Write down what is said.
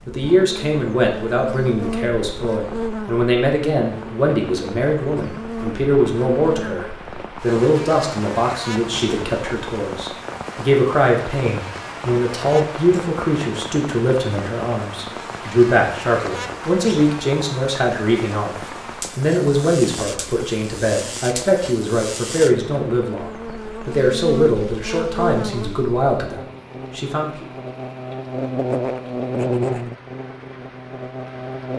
But the years came and went without bringing the careless boy, and when they met again, Wendy was a married woman, and Peter was no more to her than a little dust in the box in which she had kept her toys. He gave a cry of pain, and when the tall, beautiful creature stooped to lift him in her arms, he drew back sharply. Once a week, Jane's nurse had her evening off, and then it was Wendy's part to put Jane to bed. I expect he was right, for fairies don't live long, but they are so little that a short time seems a good while to them. She found